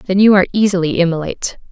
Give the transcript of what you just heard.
then you are easily immolate.